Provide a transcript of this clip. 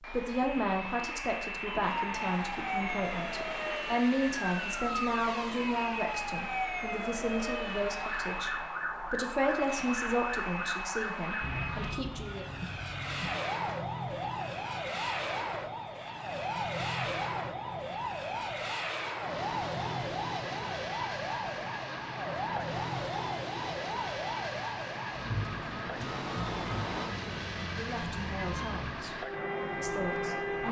but the young man quite expected to be back in time to keep the appointment, and meantime he spent an hour wandering round Rexton in the vicinity of Rose Cottage, but afraid lest Mrs. Octagon should see him and keep Juliet. He left in Hale's arms. His thoughts